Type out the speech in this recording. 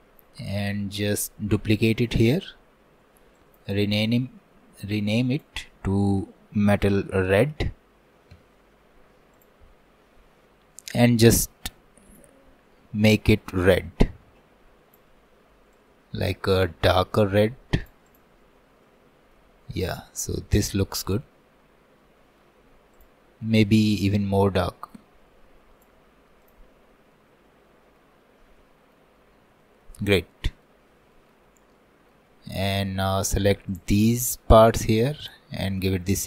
and just duplicate it here, rename it to metal red, and just make it red, like a darker red. Yeah, so this looks good. Maybe even more dark. Great. And now select these parts here and give it the